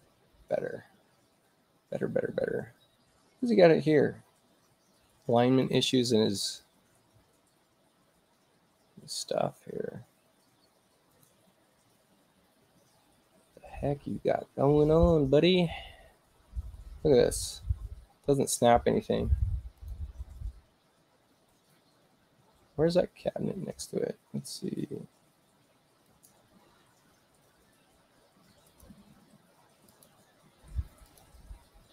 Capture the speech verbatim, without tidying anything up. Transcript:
Better. Better, better, better. Who's he got it here? Alignment issues in his, his stuff here. What the heck you got going on, buddy? Look at this. Doesn't snap anything. Where's that cabinet next to it? Let's see.